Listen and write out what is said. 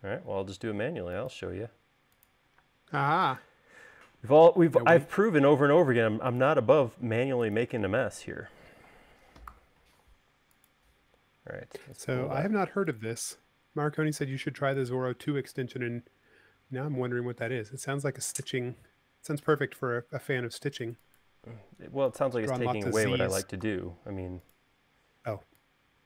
All right, well, I'll just do it manually. I'll show you. I've proven over and over again, I'm not above manually making a mess here. All right. So I have not heard of this. Marconi said you should try the Zorro 2 extension, and now I'm wondering what that is. It sounds like a stitching. It sounds perfect for a fan of stitching. Well, it sounds like it's taking away what I like to do. I mean,